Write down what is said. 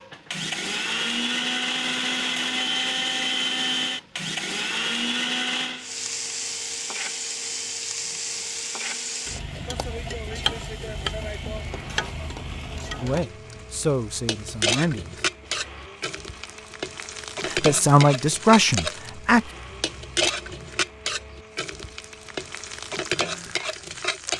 Wait, so say the San Andreas. That sound like discretion.